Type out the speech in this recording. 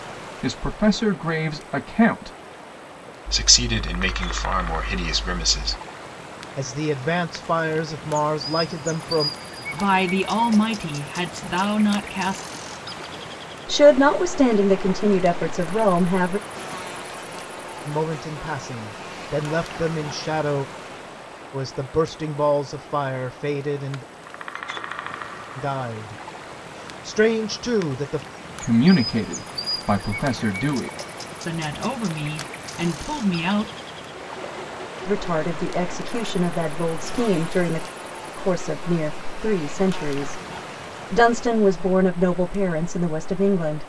is Professor Graves' account succeeded in making far more hideous grimaces. As the advanced fires of Mars lighted them from... By the Almighty, hadst thou not cast... Should, notwithstanding the continued efforts of Rome, have... A moment in passing, then left them in shadow, was the bursting balls of fire faded and died. Strange, too, that the... Communicated by Professor Dewey. The net over me, and pulled me out. Retarded the execution of that bold scheme during the course of near 3 centuries. Dunstan was born of noble parents in the west of England.